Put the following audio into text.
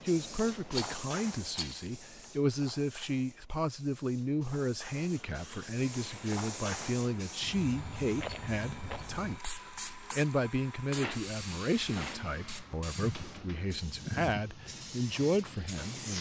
She was perfectly kind to Susie. It was as if she positively knew her as handicapped for any disagreement by feeling that she, Kate, had type. And by being committed to admiration of type, however, we hasten to add, enjoyed for him,